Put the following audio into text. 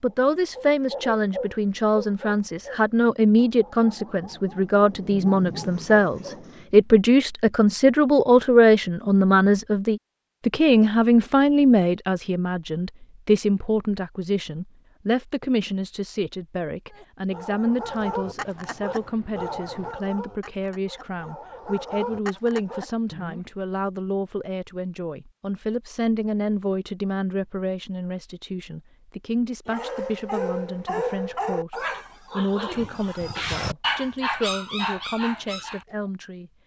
But though this famous challenge between Charles and Francis had no immediate consequence with regard to these monarchs themselves, it produced a considerable alteration on the manners of the king, having finally made, as he imagined, this important acquisition, left the commissioners to sit at Berwick and examine the titles of the several competitors who claimed the precarious crown, which Edward was willing for some time to allow the lawful heir to enjoy. On Philip sending an envoy to demand reparation and restitution, the king dispatched the Bishop of London to the French court in order to accommodate the quarrel, gently thrown into a common chest of elm tree,